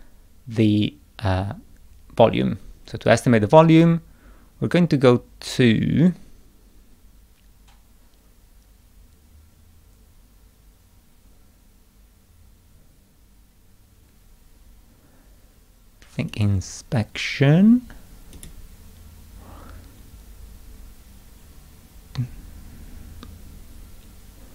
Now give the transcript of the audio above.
the volume. So to estimate the volume, we're going to go to inspection.